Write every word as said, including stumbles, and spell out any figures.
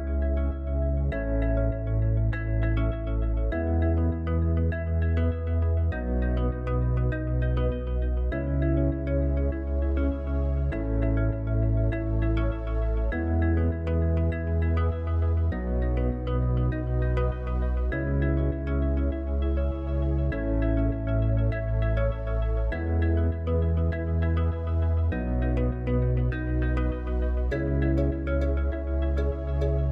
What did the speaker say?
(no speech)